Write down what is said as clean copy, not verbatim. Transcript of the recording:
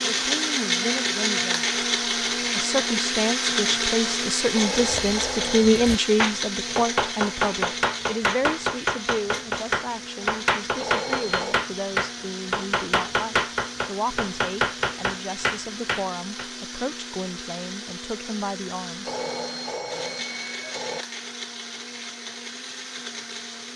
The pain was then at Windsor, a circumstance which placed a certain distance between the intrigues of the court and the public. It is very sweet to do a just action which is disagreeable to those whom we do not like. The wapentake and the justice of the quorum approached Gwynplaine and took him by the arms.